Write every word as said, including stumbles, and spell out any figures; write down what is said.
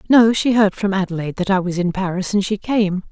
No, she heard from Adelaide that I was in Paris and she came.